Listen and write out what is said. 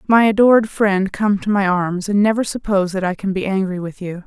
My adored friend, come to my arms, and never suppose that I can be angry with you.